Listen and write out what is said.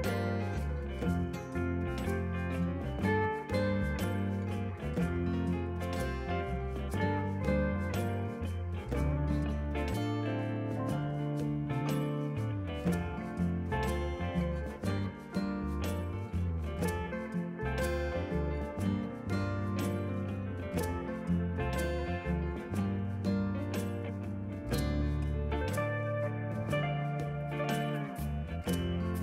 (no speech)